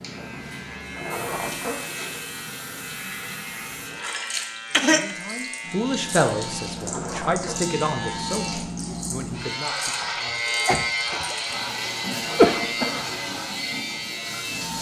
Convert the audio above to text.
Foolish fellow, says one. Tried to stick it on, but so when he could not.